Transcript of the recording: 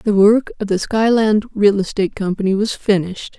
The work of the Skyland Real Estate Company was finished.